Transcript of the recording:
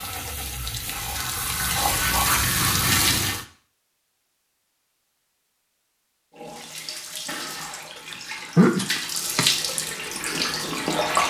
(no speech)